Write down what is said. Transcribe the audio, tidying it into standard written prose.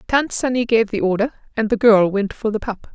Tant Sunny gave the order, and the girl went for the pup.